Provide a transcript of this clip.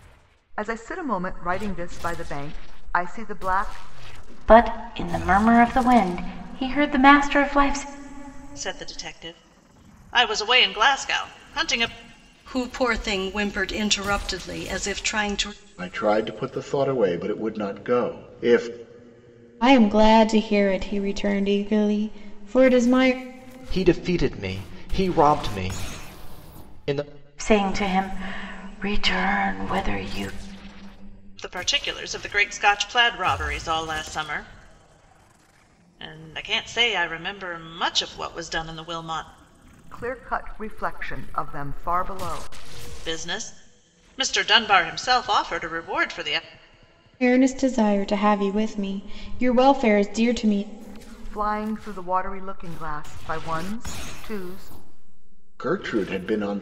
As I sit a moment writing this by the bank, I see the black... But in the murmur of the wind, he heard the Master of Life... said the detective. I was away in Glasgow, hunting a... Who, poor thing, whimpered interruptedly, as if trying to... I tried to put the thought away, but it would not go. I am glad to hear it, he returned eagerly, for it is my... He defeated me. He robbed me. Saying to him, return whether you... The particulars of the great Scotch plaid robberies all last summer. And I can't say I remember much of what was done in the Wilmot. Clear-cut reflection of them far below. Business. Mr. Dunbar himself offered a reward for the... Earnest desire to have you with me. Your welfare is dear to me. Flying through the watery looking-glass by ones, twos. Gertrude had been on